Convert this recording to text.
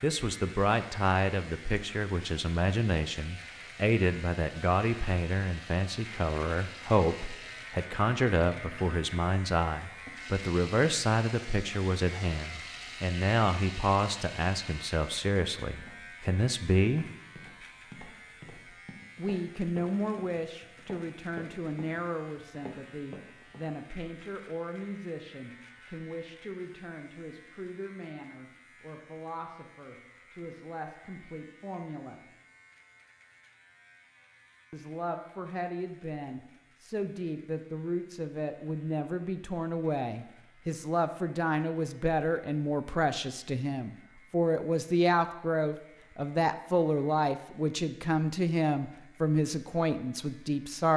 This was the bright tide of the picture which his imagination, aided by that gaudy painter and fancy colorer, Hope, had conjured up before his mind's eye. But the reverse side of the picture was at hand, and now he paused to ask himself seriously, can this be? We can no more wish to return to a narrower sympathy than a painter or a musician can wish to return to his cruder manner, or a philosopher to his less complete formula. His love for Hetty had been so deep that the roots of it would never be torn away. His love for Dinah was better and more precious to him, for it was the outgrowth of that fuller life which had come to him from his acquaintance with deep sorrow.